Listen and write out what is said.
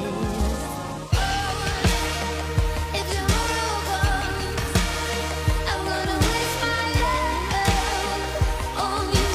(no speech)